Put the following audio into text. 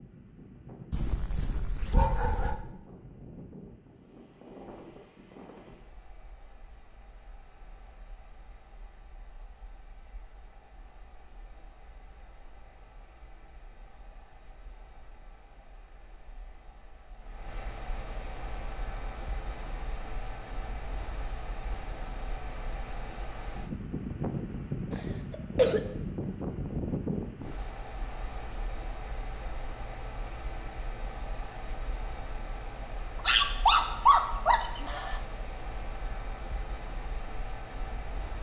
(no speech)